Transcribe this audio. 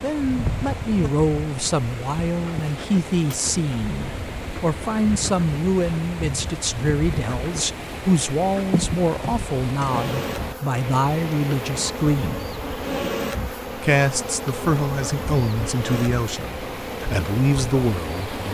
Then let me rove some wild and heathy scene, or find some ruin midst its dreary dells, whose walls more awful nod by thy religious green. Casts the fertilizing elements into the ocean, and leaves the world